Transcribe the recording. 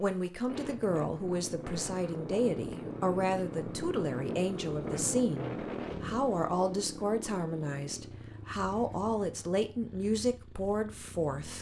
When we come to the girl who is the presiding deity, or rather the tutelary angel of the scene, how are all discords harmonized? How all its latent music poured forth?